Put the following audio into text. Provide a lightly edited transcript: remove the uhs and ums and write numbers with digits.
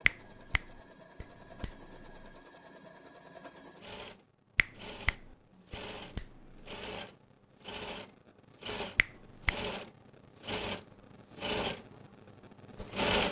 (no speech)